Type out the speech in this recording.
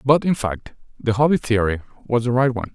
But in fact, the Hobbit theory was the right one.